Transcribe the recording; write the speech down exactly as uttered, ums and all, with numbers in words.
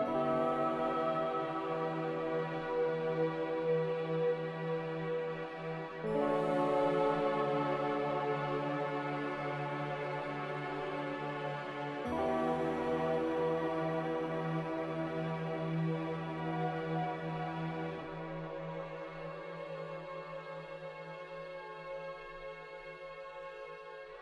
(no speech)